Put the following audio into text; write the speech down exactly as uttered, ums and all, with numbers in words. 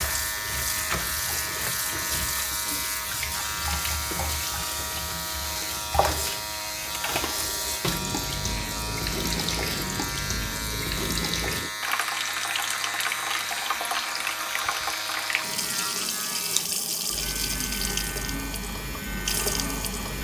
(no speech)